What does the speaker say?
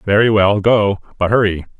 Very well, go, but hurry.